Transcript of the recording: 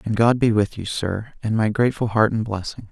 And God be with you, sir, and my grateful heart and blessing.